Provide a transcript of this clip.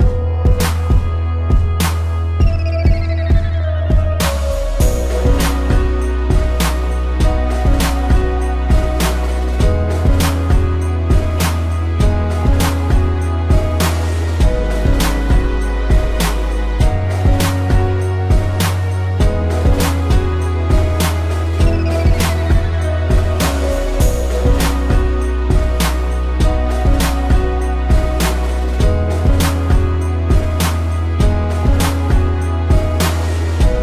(no speech)